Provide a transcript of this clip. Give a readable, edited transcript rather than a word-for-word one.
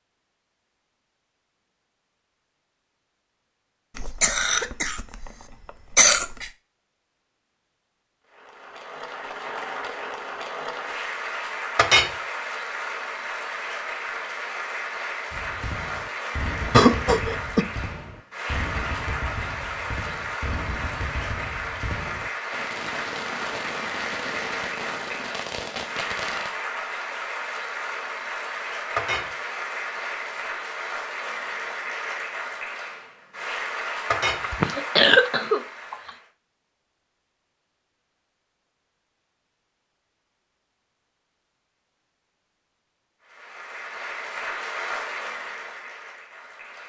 (no speech)